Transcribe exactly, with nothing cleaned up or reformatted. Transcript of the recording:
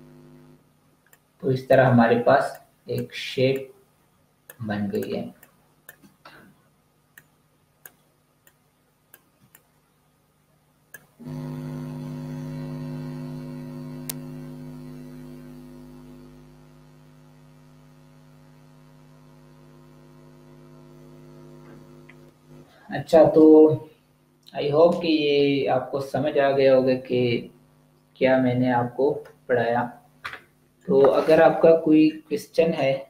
तो इस तरह हमारे पास एक शेप बन गई है। अच्छा, तो आई होप कि ये आपको समझ आ गया होगा कि क्या मैंने आपको पढ़ाया। तो अगर आपका कोई क्वेश्चन है